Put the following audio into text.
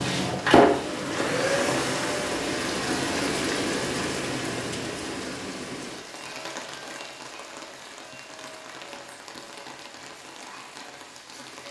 (no speech)